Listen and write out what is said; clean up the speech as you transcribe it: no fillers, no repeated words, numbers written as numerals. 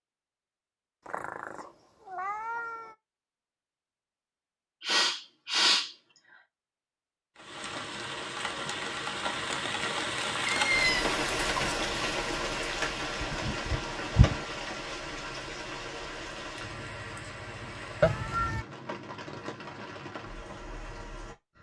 (no speech)